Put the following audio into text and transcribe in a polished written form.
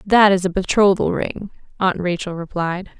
"That is a betrothal ring," Aunt Rachel replied.